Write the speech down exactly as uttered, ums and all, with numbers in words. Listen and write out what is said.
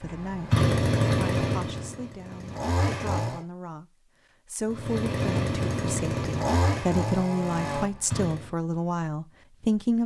for the night, climbed cautiously down to drop on the rock, so full of gratitude for safety that he could only lie quite still for a little while, thinking of